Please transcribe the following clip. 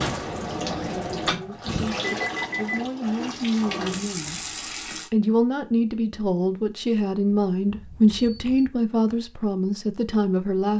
So there's more than one thing you need know, and you will not need to be told what she had in mind when she obtained my father's promise at the time of her last